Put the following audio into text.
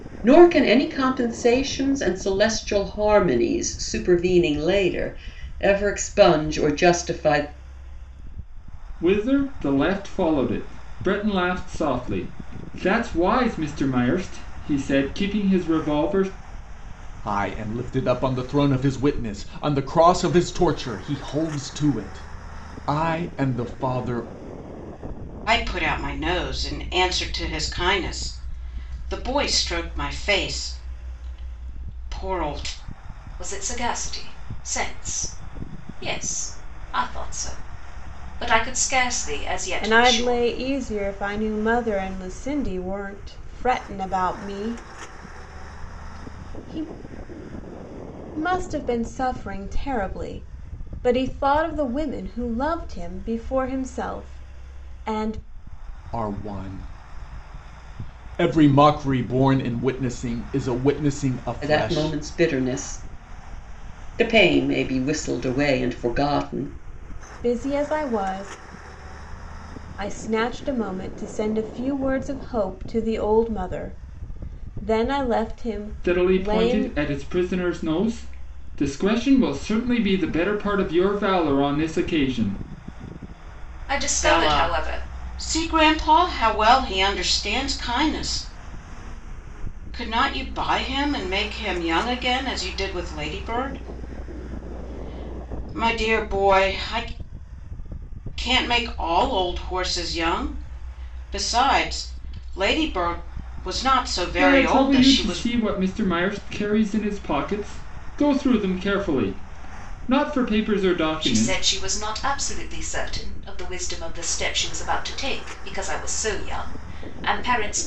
Nor can any compensations and celestial harmonies supervening later ever expunge or justify. Whither the left followed it. Breton laughed softly. "That's wise, Mr. Meyerst," he said, keeping his revolver. High and lifted up on the throne of his witness, on the cross of his torture, he holds to it. I and the Father. I put out my nose in answer to his kindness. The boy stroked my face. Poor old... Was it sagacity? Sense? Yes, I thought so. But I could scarcely as yet And I'd lay easier if I knew Mother and Lucindy weren't fretting about me. He must have been suffering terribly, but he thought of the women who loved him before himself, and are one. Every mockery born in witnessing is a witnessing of flesh. That moment's bitterness. The pain may be whistled away and forgotten. Busy as I was, I snatched a moment to send a few words of hope to the old mother. Then I left him steadily pointed at his prisoner's nose. "Discretion will certainly be the better part of your valor on this occasion." I discovered, however. See, Grandpa, how well he understands kindness. Could not you buy him and make him young again, as you did with Ladybird? My dear boy, I can't make all old horses young. Besides, Ladybird was not so very old as she was. See what Mr. Myers carries in his pockets. Go through them carefully. Not for papers or documents. She said she was not absolutely certain of the wisdom of the step she was about to take, because I was so young, and parents